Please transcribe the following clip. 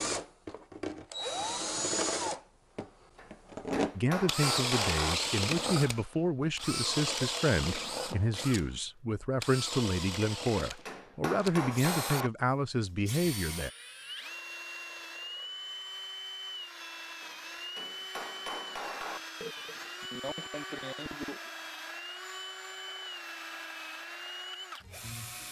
Gabba thinks of the days in which he had before wished to assist his friend in his views with reference to Lady Glencora, or rather he began to think of Alice's behavior there. Não compreendo.